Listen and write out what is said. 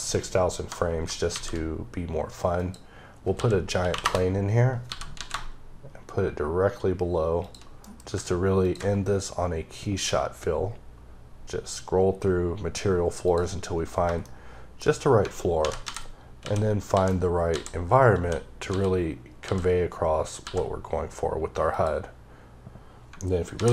6,000 frames just to be more fun. We'll put a giant plane in here and put it directly below just to really end this on a key shot fill. Just scroll through material floors until we find just the right floor, and then find the right environment to really convey across what we're going for with our HUD. And then if you really